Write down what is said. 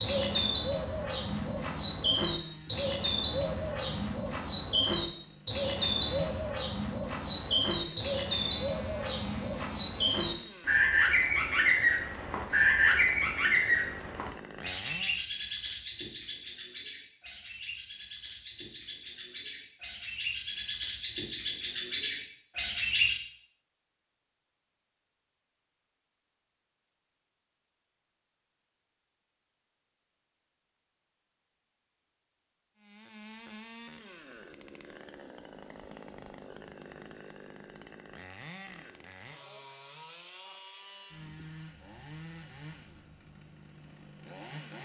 (no speech)